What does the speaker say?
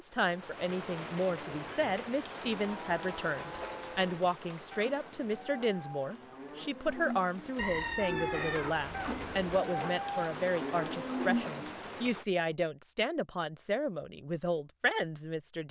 it's time for anything more to be said, Miss Stevens had returned, and walking straight up to Mr. Dinsmore, she put her arm through his, saying with a little laugh, and what was meant for a very arch expression, "You see I don't stand upon ceremony with old friends, Mr.